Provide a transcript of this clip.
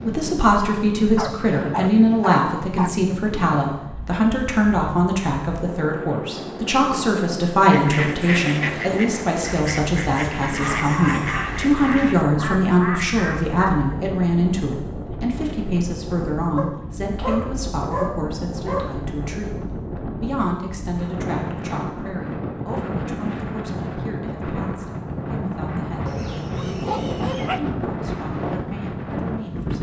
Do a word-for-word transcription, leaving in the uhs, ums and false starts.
With this apostrophe to his critter ending in a laugh at the conceit of her talent, the hunter turned off on the track of the third horse. The chalk surface defied interpretation, at least by skill such as that of Cassius Calhoun. Two hundred yards from the embouchure of the avenue it ran into it, and fifty paces further on, Zeb came to a spot where the horse had stood tied to a tree. Beyond extended a tract of chalk prairie, over which one of the horsemen appeared to have passed, but without the head. The hunter approached the spot where a man had remained for some